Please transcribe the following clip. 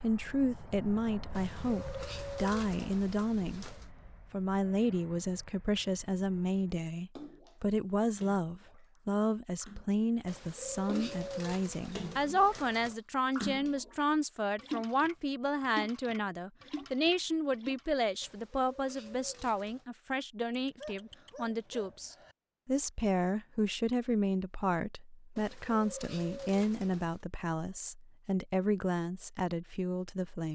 In truth, it might, I hoped, die in the dawning, for my lady was as capricious as a May day. But it was love. Love as plain as the sun at rising. As often as the truncheon was transferred from one feeble hand to another, the nation would be pillaged for the purpose of bestowing a fresh donative on the troops. This pair, who should have remained apart, met constantly in and about the palace, and every glance added fuel to the flame.